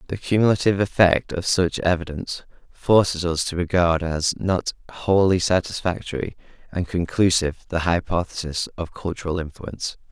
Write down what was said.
The cumulative effect of such evidence forces us to regard as not wholly satisfactory and conclusive the hypothesis of cultural influence.